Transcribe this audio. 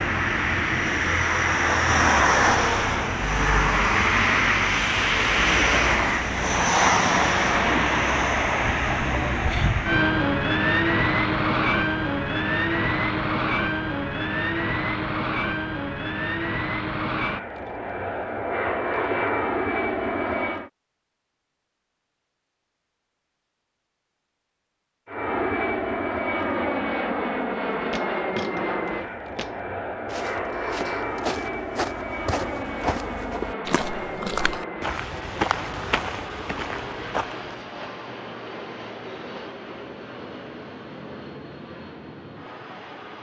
(no speech)